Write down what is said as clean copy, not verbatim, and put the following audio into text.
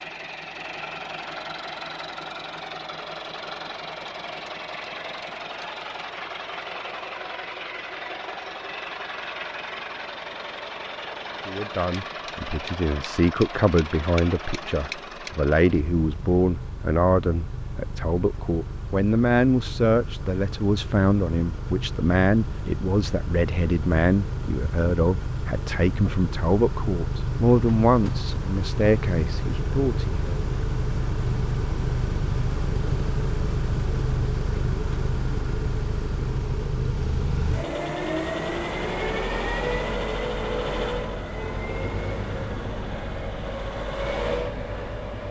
We're done. The picture's in a secret cupboard behind a picture of a lady who was born in Arden at Talbot Court. When the man was searched, the letter was found on him, which the man, it was that red-headed man you have heard of, had taken from Talbot Court. More than once on the staircase he thought he heard.